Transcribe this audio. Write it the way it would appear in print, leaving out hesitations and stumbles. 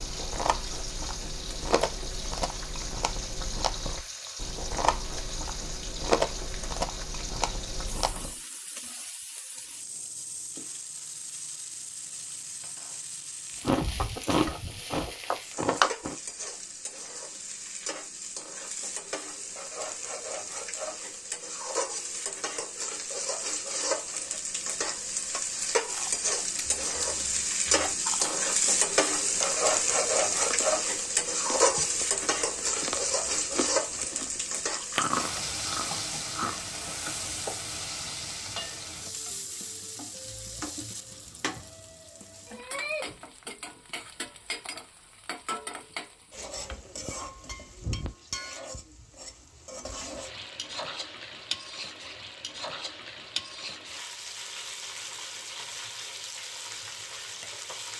(no speech)